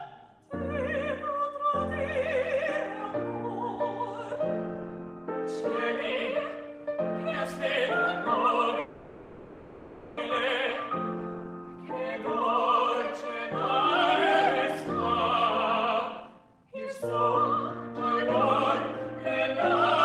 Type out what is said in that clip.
(no speech)